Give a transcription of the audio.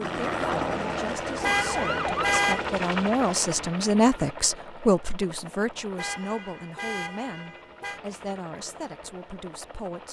Just as absurd to expect that our moral systems and ethics will produce virtuous, noble, and holy men, as that our aesthetics will produce poets,